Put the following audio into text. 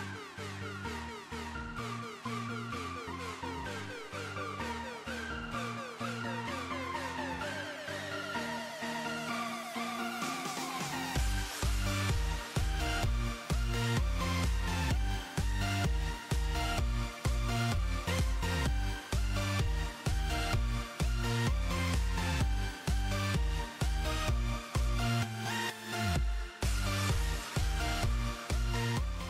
(no speech)